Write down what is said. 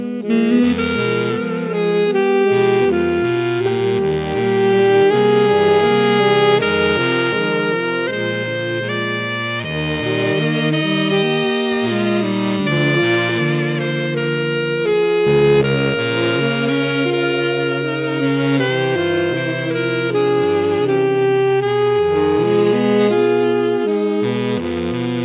(no speech)